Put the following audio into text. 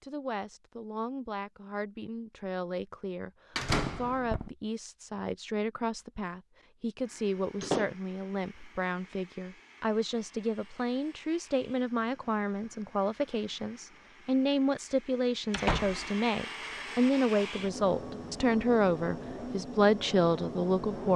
To the west, the long, black, hard-beaten trail lay clear. Far up the east side, straight across the path, he could see what was certainly a limp, brown figure. I was just to give a plain, true statement of my acquirements and qualifications, and name what stipulations I chose to make, and then await the result. He turned her over, his blood chilled at the look of horror